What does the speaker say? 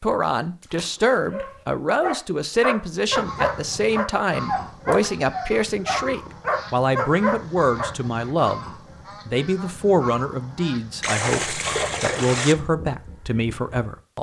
Turan, disturbed, arose to a sitting position at the same time, voicing a piercing shriek. While I bring but words to my love, they be the forerunner of deeds, I hope, that will give her back to me forever.